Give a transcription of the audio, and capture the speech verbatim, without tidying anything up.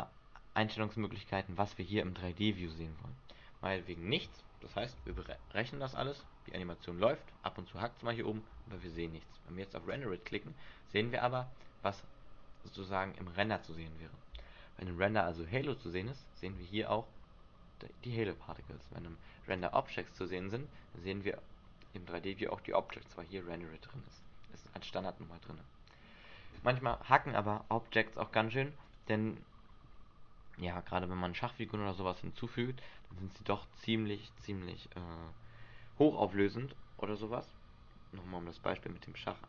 Einstellungsmöglichkeiten, was wir hier im drei D View sehen wollen. Meinetwegen nichts, das heißt, wir berechnen das alles, die Animation läuft, ab und zu hackt es mal hier oben, aber wir sehen nichts. Wenn wir jetzt auf Render It klicken, sehen wir aber, was sozusagen im Render zu sehen wäre. Wenn im Render also Halo zu sehen ist, sehen wir hier auch die Halo Particles. Wenn im Render Objects zu sehen sind, sehen wir im drei D View auch die Objects, weil hier Render It drin ist. Ist als Standardnummer drin. Manchmal hacken aber Objects auch ganz schön, denn ja, gerade wenn man Schachfiguren oder sowas hinzufügt, dann sind sie doch ziemlich, ziemlich äh, hochauflösend oder sowas. Nochmal um das Beispiel mit dem Schach